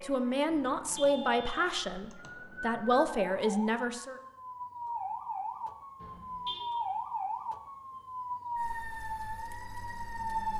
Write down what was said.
To a man not swayed by passion, that welfare is never certain.